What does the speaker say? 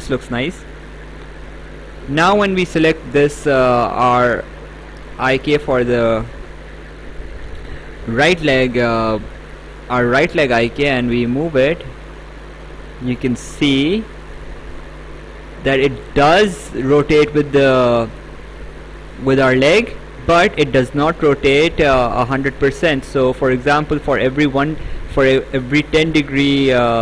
This looks nice. Now when we select this our IK for the right leg, our right leg IK, and we move it, you can see that it does rotate with our leg, but it does not rotate 100%. So for example, for every 10 degree